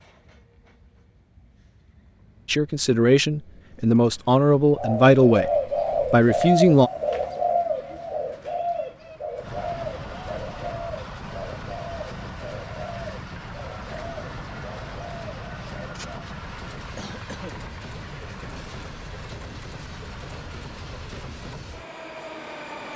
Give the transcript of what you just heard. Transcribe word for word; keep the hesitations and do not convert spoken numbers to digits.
Your consideration in the most honorable and vital way by refusing law.